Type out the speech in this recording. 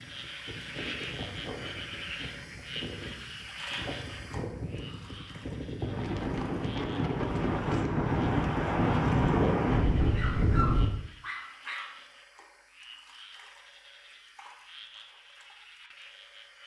(no speech)